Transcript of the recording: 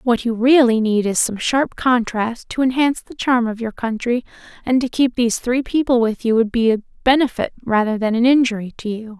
What you really need is some sharp contrast to enhance the charm of your country, and to keep these 3 people with you would be a benefit rather than an injury to you.